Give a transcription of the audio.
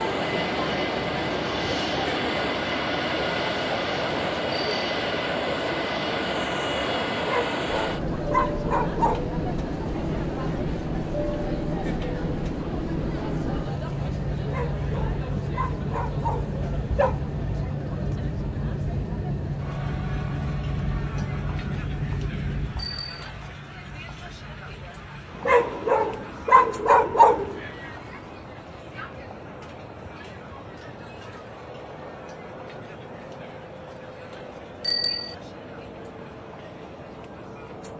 (no speech)